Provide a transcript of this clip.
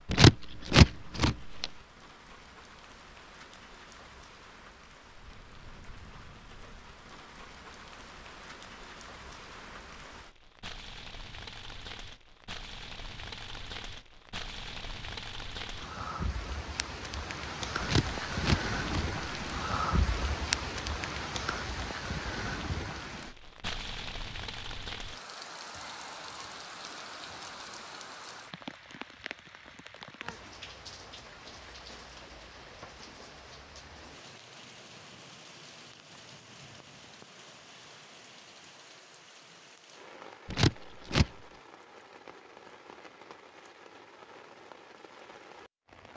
(no speech)